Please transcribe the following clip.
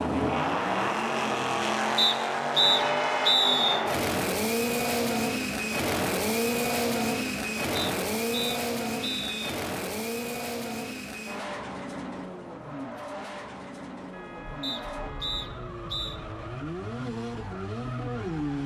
(no speech)